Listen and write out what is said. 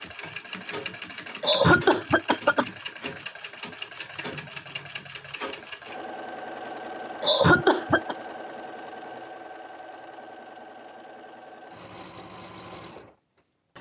(no speech)